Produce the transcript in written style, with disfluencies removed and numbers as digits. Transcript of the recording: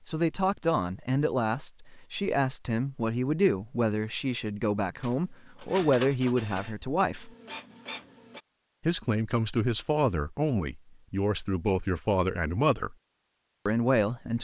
So they talked on, and at last she asked him what he would do, whether she should go back home or whether he would have her to wife. His claim comes to his father only, yours through both your father and mother. In Whale, and